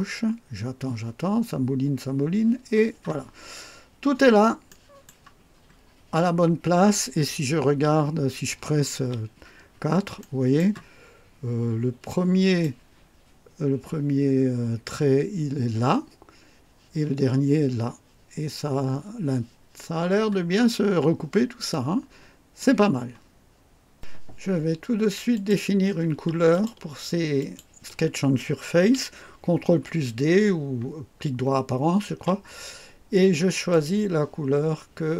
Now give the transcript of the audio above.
J'attends, ça mouline, et voilà. Tout est là, à la bonne place, et si je regarde, si je presse 4, vous voyez, le premier trait, il est là, et le dernier est là. Et ça a l'air de bien se recouper tout ça, hein. C'est pas mal. Je vais tout de suite définir une couleur pour ces Sketch on Surface, CTRL+D ou clic droit apparence, je crois. Et je choisis la couleur que